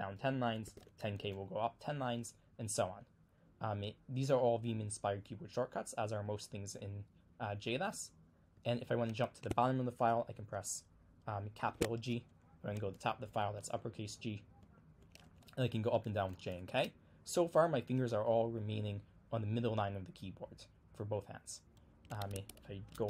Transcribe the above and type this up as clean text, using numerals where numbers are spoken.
down 10 lines, 10k will go up 10 lines, and so on. These are all Vim-inspired keyboard shortcuts, as are most things in JLAS. And if I want to jump to the bottom of the file, I can press capital G. If I want to go to the top of the file, that's uppercase G. And I can go up and down with J and K. So far, my fingers are all remaining on the middle line of the keyboard for both hands. If I go